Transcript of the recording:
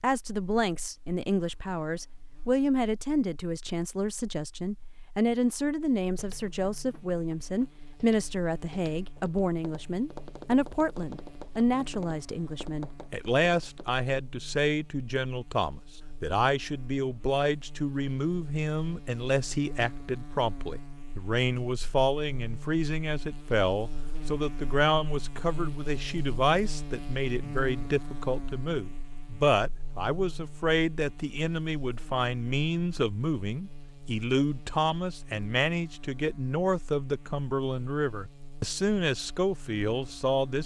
As to the blanks in the English powers, William had attended to his Chancellor's suggestion and had inserted the names of Sir Joseph Williamson, minister at The Hague, a born Englishman, and of Portland, a naturalized Englishman. At last I had to say to General Thomas that I should be obliged to remove him unless he acted promptly. The rain was falling and freezing as it fell, so that the ground was covered with a sheet of ice that made it very difficult to move. But I was afraid that the enemy would find means of moving, elude Thomas, and manage to get north of the Cumberland River. As soon as Schofield saw this